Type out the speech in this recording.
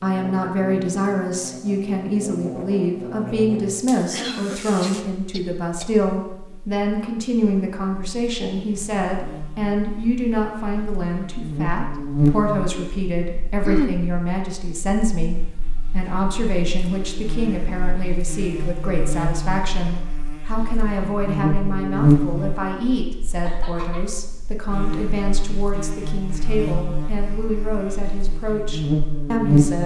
I am not very desirous, you can easily believe, of being dismissed or thrown into the Bastille." Then, continuing the conversation, he said, "And you do not find the lamb too fat?" Porthos repeated, "Everything your Majesty sends me," an observation which the king apparently received with great satisfaction. "How can I avoid having my mouth full if I eat?" said Porthos. The Comte advanced towards the king's table, and Louis rose at his approach. "Have you said